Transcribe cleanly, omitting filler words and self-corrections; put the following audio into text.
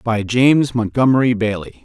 by James Montgomery Bailey.